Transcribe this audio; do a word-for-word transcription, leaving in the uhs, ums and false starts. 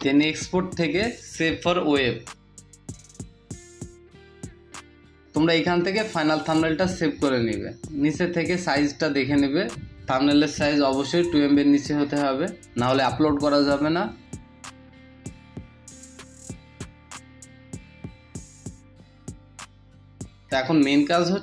দেন export থেকে save for web, তোমরা এখান থেকে ফাইনাল থাম্বনেলটা সেভ করে নেবে। নিচে থেকে সাইজটা দেখে নেবে, থাম্বনেলের সাইজ অবশ্যই টু এমবির নিচে হতে হবে, না হলে আপলোড করা যাবে না। তো এখন মেন কাজ হচ্ছে